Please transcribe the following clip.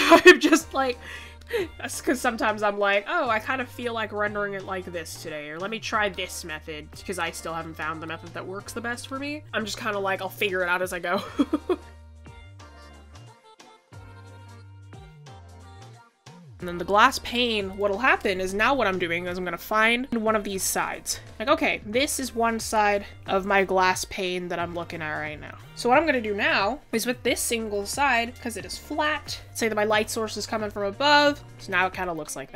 I'm just like, that's because sometimes I'm like, oh, I kind of feel like rendering it like this today, or let me try this method, because I still haven't found the method that works the best for me. I'm just kind of like, I'll figure it out as I go. And then the glass pane, what'll happen is now what I'm doing is I'm gonna find one of these sides. Like, okay, this is one side of my glass pane that I'm looking at right now. So what I'm gonna do now is with this single side, because it is flat, say that my light source is coming from above, so now it kind of looks like that.